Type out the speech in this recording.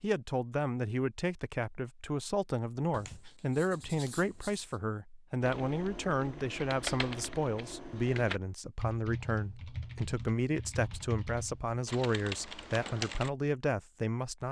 He had told them that he would take the captive to a sultan of the north, and there obtain a great price for her, and that when he returned they should have some of the spoils, be in evidence upon the return, and took immediate steps to impress upon his warriors that under penalty of death they must not